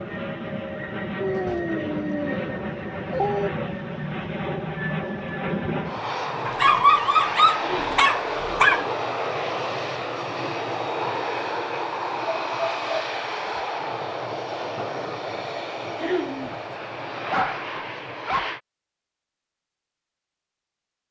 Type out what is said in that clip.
(no speech)